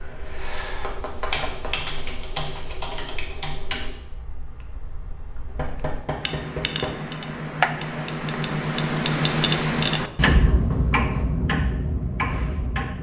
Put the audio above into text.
(no speech)